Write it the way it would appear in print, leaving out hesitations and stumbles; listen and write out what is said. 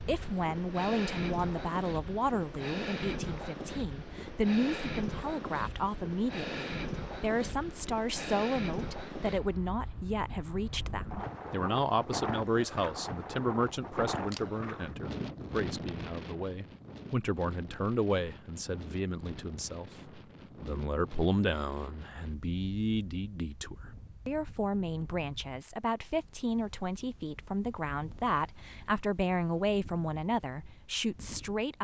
If when Wellington won the Battle of Waterloo in 1815, the news had been telegraphed off immediately, there are some stars so remote that it would not yet have reached them. They were now opposite Melbury's house, and the timber merchant pressed Winterbourne to enter, Brace being out of the way. Winterbourne had turned away and said vehemently to himself, "Then let her pull 'em down, and be d to her." 3 or 4 main branches, about 15 or 20 feet from the ground, that, after bearing away from one another, shoot straight